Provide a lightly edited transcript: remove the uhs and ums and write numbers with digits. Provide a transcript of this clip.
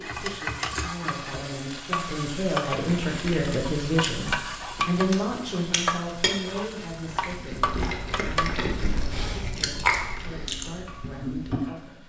failed had interfered with his vision, and in launching himself he may have mistaken his sister's dark friend for her.